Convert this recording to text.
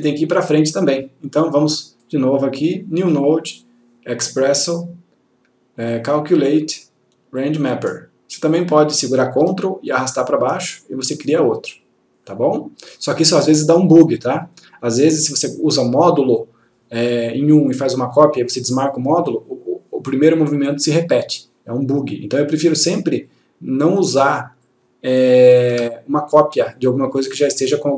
tem que ir para frente também. Então vamos de novo aqui, New Node, Expresso, Calculate, Range Mapper. Você também pode segurar Ctrl e arrastar para baixo e você cria outro, tá bom? Só que isso às vezes dá um bug, tá? Às vezes se você usa módulo em um e faz uma cópia e você desmarca o módulo, o primeiro movimento se repete, é um bug. Então eu prefiro sempre não usar uma cópia de alguma coisa que já esteja com